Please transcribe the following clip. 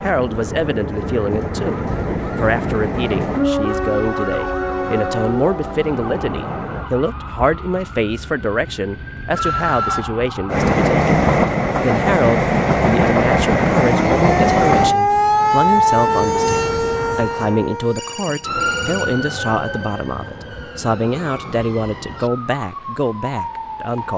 Harold was evidently feeling it too, for after repeating, "She's going today," in a tone more befitting the litany, he looked hard in my face for direction as to how the situation was to be taken. Then Harold, with the unnatural courage born of desperation, flung himself on the stoop, and climbing into the cart, fell in the straw at the bottom of it, sobbing out that he wanted to go back, uncalled